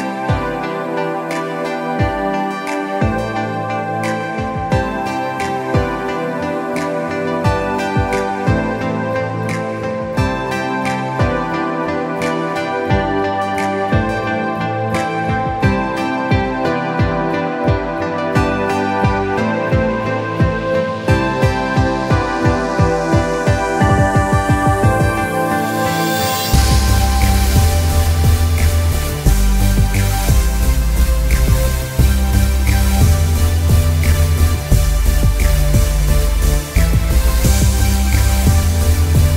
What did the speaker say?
(no speech)